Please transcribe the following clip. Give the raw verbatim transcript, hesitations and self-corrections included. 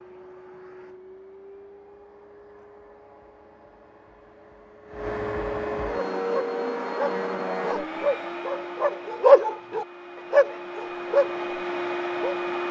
(no speech)